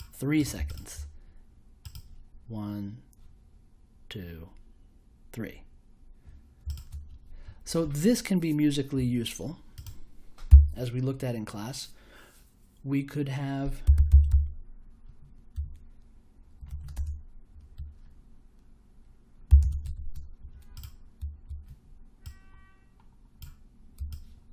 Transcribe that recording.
3 seconds. 1, 2, 3. So this can be musically useful. As we looked at in class, we could have